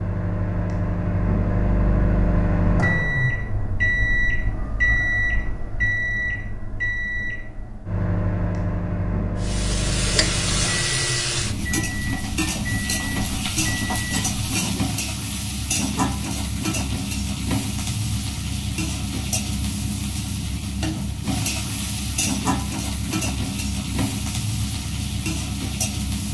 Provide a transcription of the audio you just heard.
(no speech)